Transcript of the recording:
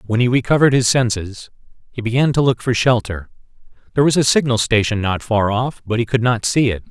When he recovered his senses, he began to look for shelter. There was a signal station not far off, but he could not see it.